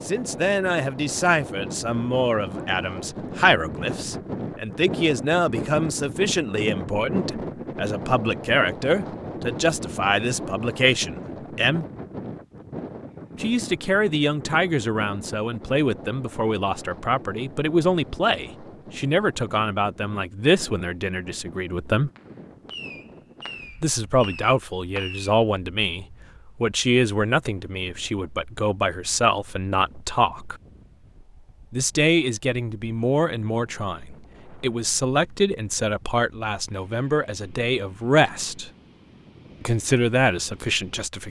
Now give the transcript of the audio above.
Since then, I have deciphered some more of Adam's hieroglyphs, and think he has now become sufficiently important as a public character to justify this publication. M? She used to carry the young tigers around so and play with them before we lost our property, but it was only play. She never took on about them like this when their dinner disagreed with them. This is probably doubtful, yet it is all one to me. What she is were nothing to me if she would but go by herself and not talk. This day is getting to be more and more trying. It was selected and set apart last November as a day of rest. Consider that a sufficient justification.